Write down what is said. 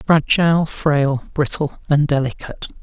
fragile, frail, brittle and delicate.